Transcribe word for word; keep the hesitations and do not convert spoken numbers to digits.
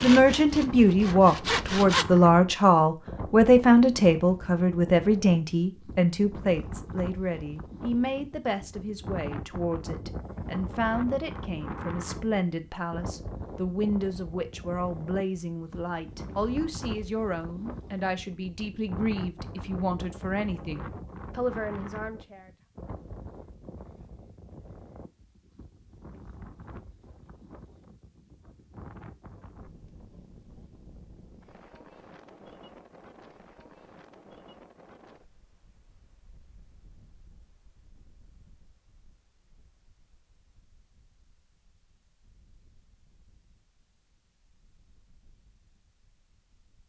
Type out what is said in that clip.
The merchant and Beauty walked towards the large hall, where they found a table covered with every dainty and two plates laid ready. He made the best of his way towards it, and found that it came from a splendid palace, the windows of which were all blazing with light. "All you see is your own, and I should be deeply grieved if you wanted for anything." Tulliver in his armchair.